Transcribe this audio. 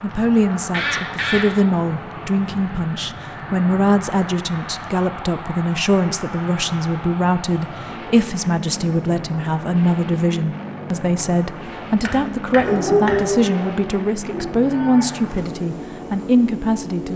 Napoleon sat at the foot of the knoll, drinking punch, when Murad's adjutant galloped up with an assurance that the Russians would be routed if His Majesty would let him have another division, as they said, and to doubt the correctness of that decision would be to risk exposing one's stupidity and incapacity to